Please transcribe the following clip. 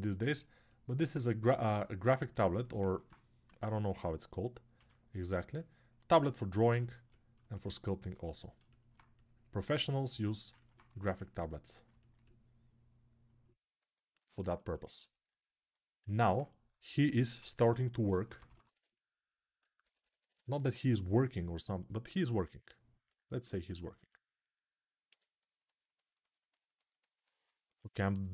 these days. But this is a graphic tablet, or I don't know how it's called exactly. Tablet for drawing and for sculpting also. Professionals use graphic tablets for that purpose. Now he is starting to work. Not that he is working or something, but he is working. Let's say he's working. Okay, I'm